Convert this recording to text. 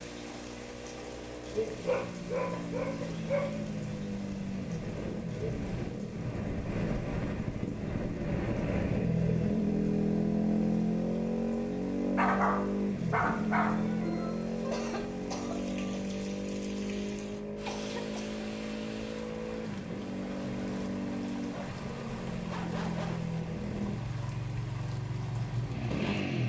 (no speech)